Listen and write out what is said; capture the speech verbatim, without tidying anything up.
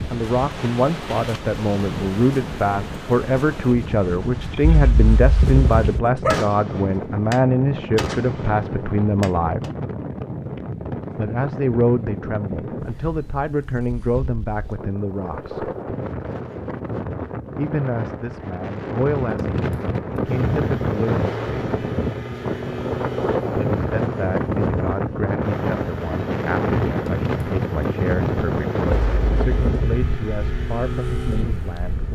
and the rock who once fought us that moment were rooted fast forever to each other, which thing had been destined by the blessed God when a man in his ship should have passed between them alive. But as they rowed they trembled, until the tide returning drove them back within the rocks. Even as this man, loyal as he is, became typically in his faith. It was then that, in God grant me chapter one, after this I should take my share in perfect bliss, circumambulate to rest far from his native land,